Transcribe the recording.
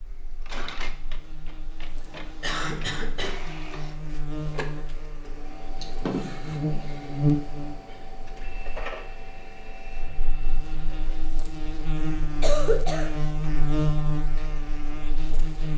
(no speech)